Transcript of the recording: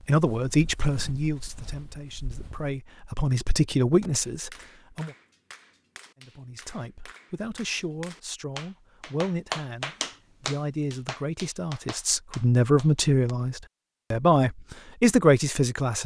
In other words, each person yields to the temptations that prey upon his particular weaknesses and upon his type. Without a sure, strong, well-knit hand, the ideas of the greatest artists could never have materialised. Thereby is the greatest physical asset